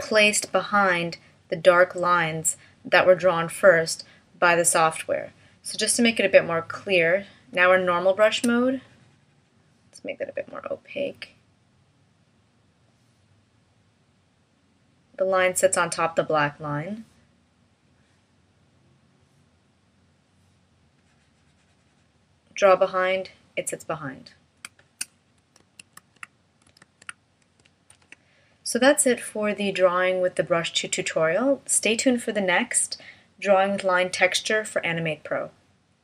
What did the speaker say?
placed behind the dark lines that were drawn first by the software. So just to make it a bit more clear, now we're in normal brush mode. Let's make that a bit more opaque. The line sits on top of the black line. Draw behind, it sits behind. So that's it for the Drawing with the Brush 2 tutorial. Stay tuned for the next Drawing with Line Texture for Animate Pro.